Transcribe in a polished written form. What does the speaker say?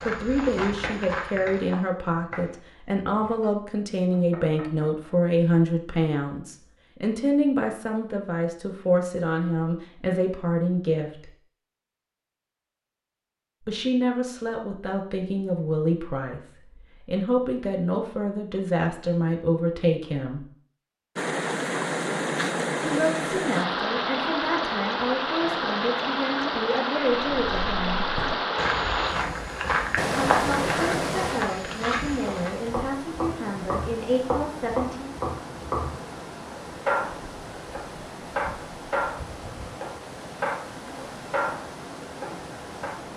For 3 days she had carried in her pocket an envelope containing a banknote for £100, intending by some device to force it on him as a parting gift. But she never slept without thinking of Willie Price, and hoping that no further disaster might overtake him. He wrote soon after, and from that time our correspondence began to be a very diligent one. On my first to Harold Matthew Miller in Passington Hamlet in April 17.